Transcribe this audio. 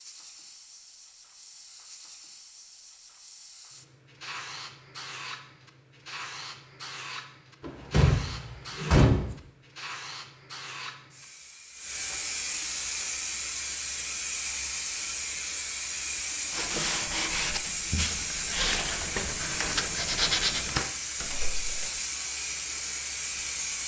(no speech)